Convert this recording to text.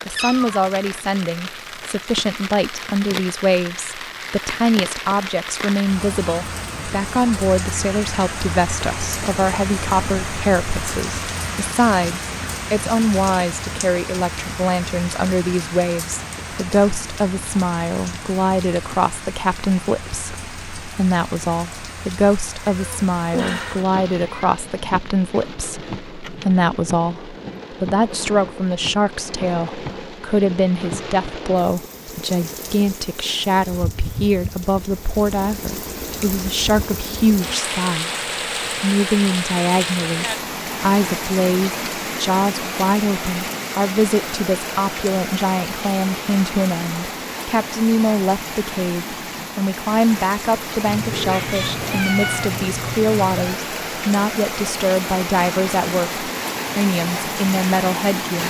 The sun was already sending sufficient light under these waves. The tiniest objects remained visible. Back on board, the sailors helped divest us of our heavy copper carapaces. Besides, it's unwise to carry electric lanterns under these waves. The ghost of a smile glided across the captain's lips, and that was all. The ghost of a smile glided across the captain's lips, and that was all. But that stroke from the shark's tail could have been his death blow. A gigantic shadow appeared above the port avern. It was a shark of huge size, moving in diagonally, eyes ablaze, jaws wide open. Our visit to this opulent giant clam came to an end. Captain Nemo left the cave, and we climbed back up the bank of shellfish in the midst of these clear waters, not yet disturbed by divers at work, craniums in their metal headgear.